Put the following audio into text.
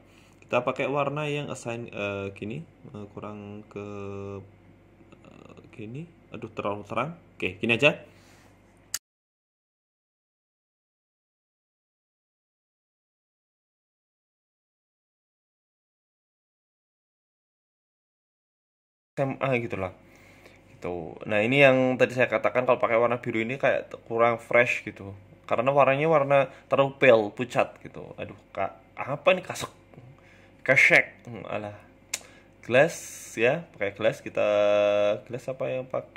Kita pakai warna yang assign gini, kurang ke gini. Aduh, terlalu terang. Oke, gini aja. SMA gitulah. Gitu. Nah, ini yang tadi saya katakan kalau pakai warna biru ini kayak kurang fresh gitu. Karena warnanya warna terlalu pale, pucat gitu. Aduh, apa nih kasek. Alah. Glass ya, pakai glass. Kita glass apa yang pakai?